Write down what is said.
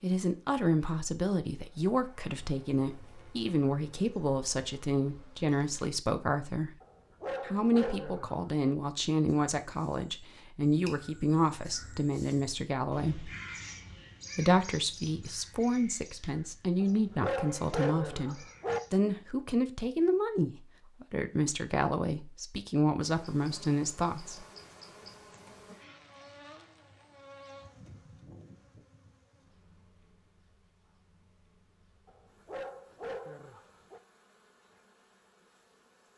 It is an utter impossibility that York could have taken it, even were he capable of such a thing, generously spoke Arthur. How many people called in while Channing was at college, and you were keeping office? Demanded Mr. Galloway. The doctor's fee is 4 and 6pence, and you need not consult him often. Then who can have taken the money? Uttered Mr. Galloway, speaking what was uppermost in his thoughts.